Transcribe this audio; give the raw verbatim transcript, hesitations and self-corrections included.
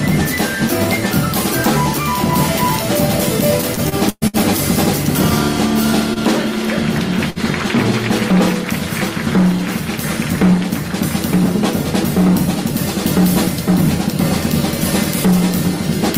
(no speech)